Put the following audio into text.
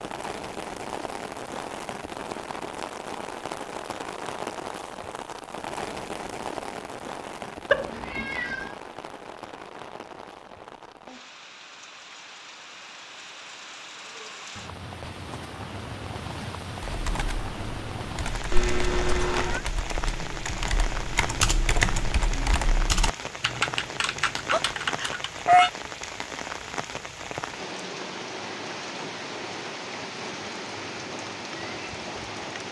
(no speech)